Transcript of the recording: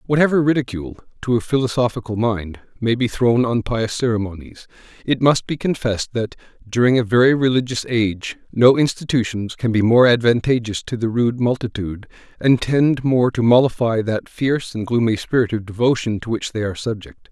Whatever ridicule, to a philosophical mind, may be thrown on pious ceremonies, it must be confessed that, during a very religious age, no institutions can be more advantageous to the rude multitude, and tend more to mollify that fierce and gloomy spirit of devotion to which they are subject.